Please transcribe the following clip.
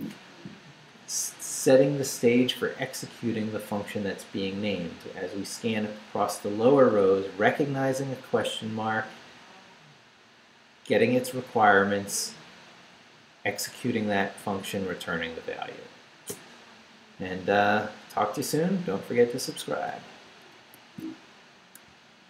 setting the stage for executing the function that's being named. As we scan across the lower rows, recognizing a question mark, getting its requirements, executing that function, returning the value. And talk to you soon. Don't forget to subscribe.